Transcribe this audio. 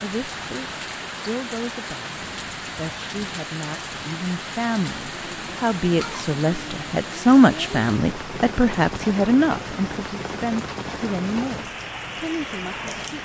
This proof still goes about, that she had not even family, howbeit Sir Leicester had so much family that perhaps he had enough, and could dispense with any more.